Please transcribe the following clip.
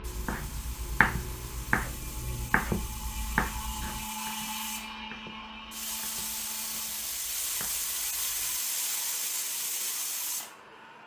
(no speech)